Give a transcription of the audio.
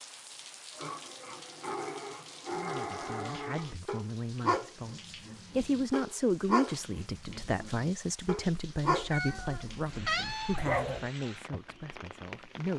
He had been formerly Mike's fault. Yet he was not so egregiously addicted to that vice as to be tempted by the shabby plight of Robinson, who had, if I may so express myself, no